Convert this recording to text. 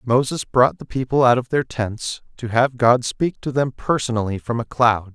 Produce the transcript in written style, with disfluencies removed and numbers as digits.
Moses brought the people out of their tents to have God speak to them personally from a cloud.